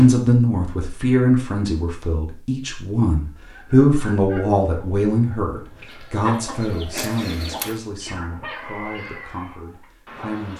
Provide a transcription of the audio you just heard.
of the north with fear and frenzy were filled, each one who from the wall that wailing heard God's foe sounding his grisly song, cry of the conquered, clamors